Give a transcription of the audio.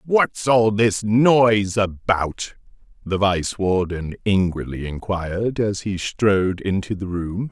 "What's all this noise about?" the Vice Warden angrily inquired as he strode into the room.